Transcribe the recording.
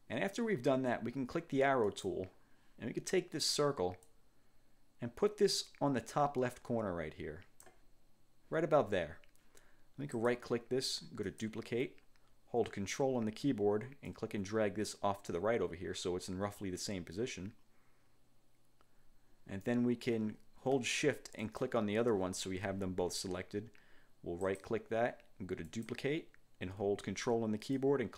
And after we've done that, we can click the arrow tool and we can take this circle and put this on the top left corner right here. Right about there. We can right click this, go to duplicate, hold Control on the keyboard and click and drag this off to the right over here so it's in roughly the same position. And then we can hold Shift and click on the other one so we have them both selected. We'll right click that and go to duplicate and hold Control on the keyboard and